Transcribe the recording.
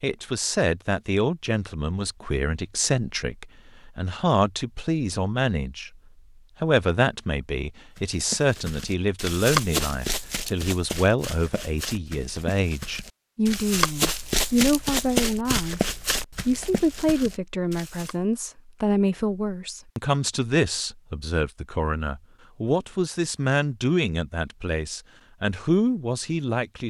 It was said that the old gentleman was queer and eccentric, and hard to please or manage. However that may be, it is certain that he lived a lonely life till he was well over 80 years of age. You do. You know far better than I. You simply played with Victor in my presence, that I may feel worse. Comes to this, observed the coroner. What was this man doing at that place, and who was he likely